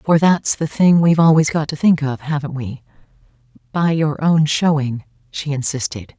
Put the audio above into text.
For that's the thing we've always got to think of, haven't we? By your own showing, she insisted.